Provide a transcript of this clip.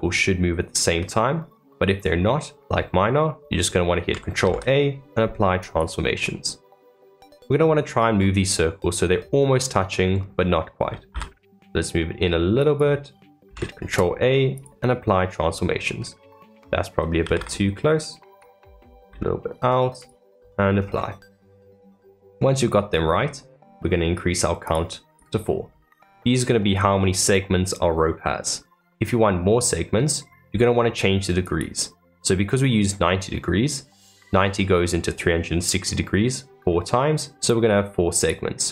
should move at the same time. But if they're not, like mine are, you're just going to want to hit Ctrl A and apply transformations. We're going to want to try and move these circles so they're almost touching, but not quite. Let's move it in a little bit, hit Ctrl A and apply transformations. That's probably a bit too close. A little bit out and apply. Once you've got them right, we're going to increase our count to 4. These are going to be how many segments our rope has. If you want more segments, you're going to want to change the degrees. So because we use 90 degrees, 90 goes into 360 degrees 4 times. So we're going to have 4 segments.